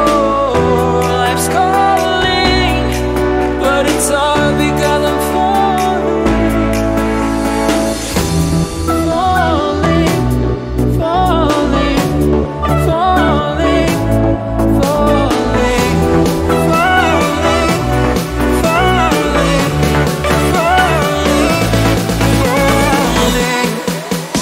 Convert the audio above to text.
Life's calling, but it's all because I'm